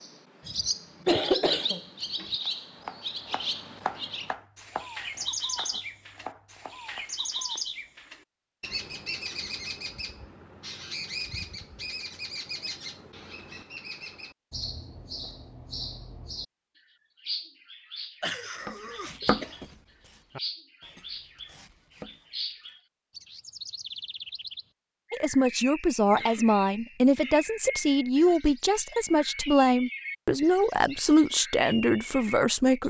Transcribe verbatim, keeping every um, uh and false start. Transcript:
As much your bazaar as mine, and if it doesn't succeed, you will be just as much to blame. There's no absolute standard for verse makers.